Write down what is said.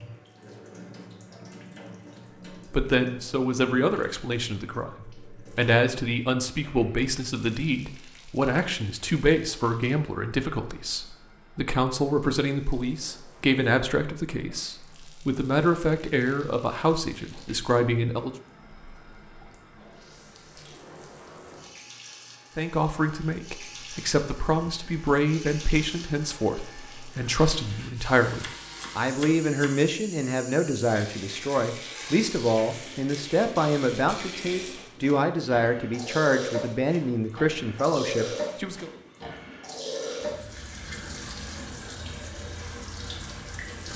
But then, so was every other explanation of the crime. And as to the unspeakable baseness of the deed, what action is too base for a gambler in difficulties? The counsel representing the police gave an abstract of the case, with the matter-of-fact air of a house agent describing an eligible thank offering to make, except the promise to be brave and patient henceforth, and trust in you entirely. I believe in her mission and have no desire to destroy. Least of all, in the step I am about to take, do I desire to be charged with abandoning the Christian fellowship. She was going.